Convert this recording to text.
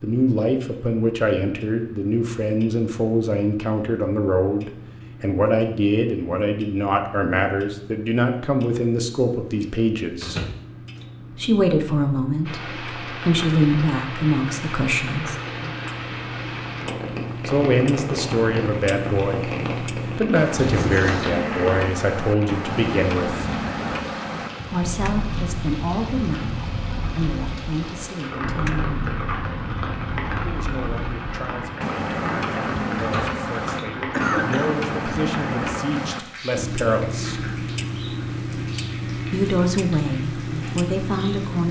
the new life upon which I entered, the new friends and foes I encountered on the road, and what I did and what I did not are matters that do not come within the scope of these pages. She waited for a moment, and she leaned back amongst the cushions. So ends the story of a bad boy, but not such a very bad boy as I told you to begin with. Marcel kissed them all good night and left him to sleep until morning. It was no longer Charles' nor was the position besieged less perilous. A few doors away, where they found a corner